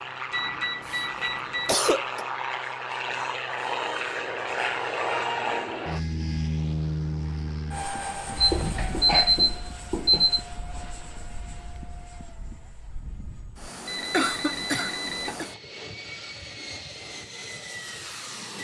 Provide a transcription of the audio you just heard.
(no speech)